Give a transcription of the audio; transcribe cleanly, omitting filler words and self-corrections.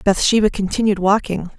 Bathsheba continued walking.